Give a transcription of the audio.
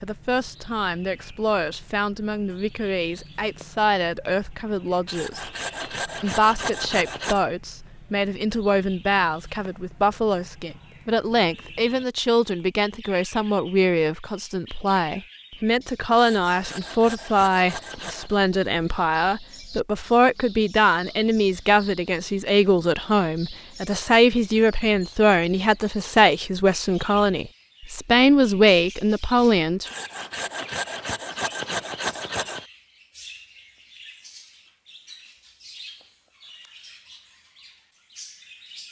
For the first time, the explorers found among the Rickarees 8-sided, earth-covered lodges and basket-shaped boats made of interwoven boughs covered with buffalo skin. But at length, even the children began to grow somewhat weary of constant play. He meant to colonise and fortify the splendid empire, but before it could be done, enemies gathered against his eagles at home, and to save his European throne he had to forsake his western colony. Spain was weak, and Napoleon